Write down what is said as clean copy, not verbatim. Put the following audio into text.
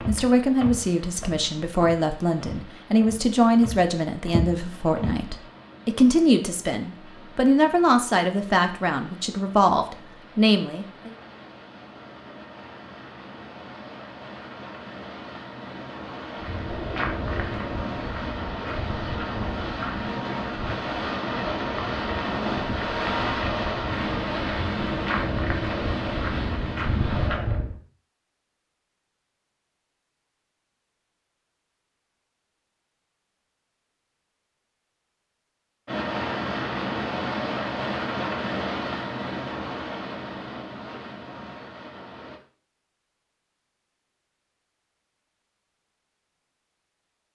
Mr. Wickham had received his commission before he left London, and he was to join his regiment at the end of a fortnight. It continued to spin, but he never lost sight of the fact round which it revolved, namely,